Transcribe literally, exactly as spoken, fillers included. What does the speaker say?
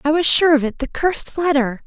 I was sure of it, the cursed letter.